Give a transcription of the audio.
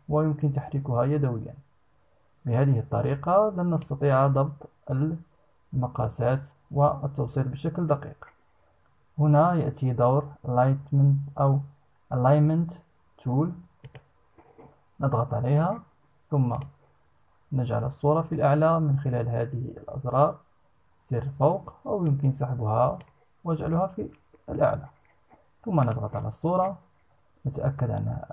ويمكن تحريكها يدويا. بهذه الطريقة لن نستطيع ضبط المقاسات والتوصيل بشكل دقيق. هنا يأتي دور Alignment Tool، نضغط عليها ثم نجعل الصورة في الأعلى من خلال هذه الأزرار، زر فوق أو يمكن سحبها واجعلها في الأعلى، ثم نضغط على الصورة نتأكد أنها